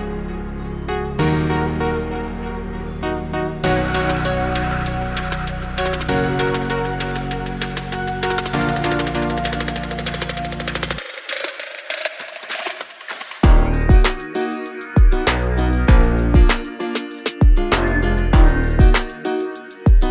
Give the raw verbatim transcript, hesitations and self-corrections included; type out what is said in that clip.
(no speech)